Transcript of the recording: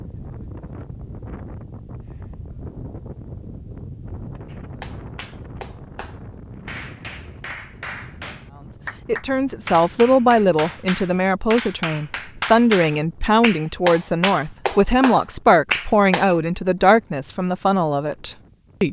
It turns itself little by little into the Mariposa train, thundering and pounding towards the north, with Hemlock sparks pouring out into the darkness from the funnel of it.